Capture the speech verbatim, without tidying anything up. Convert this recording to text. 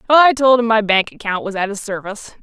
Well, I told him my bank account was out of service.